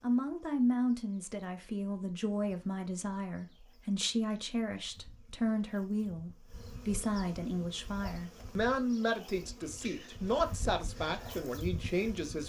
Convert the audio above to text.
Among thy mountains did I feel the joy of my desire, and she I cherished turned her wheel beside an English fire. Man meditates deceit, not satisfaction when he changes his